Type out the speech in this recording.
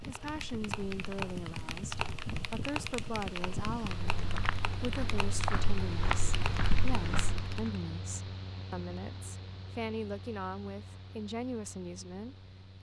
his passions being thoroughly aroused, a thirst for blood was allied with a thirst for tenderness. Yes, tenderness. Some minutes, Fanny looking on with ingenuous amusement,